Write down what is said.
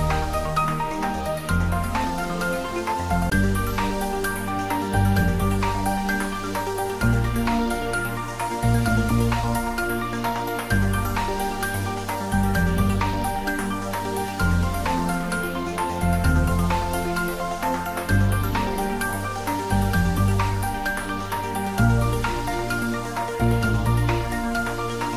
(no speech)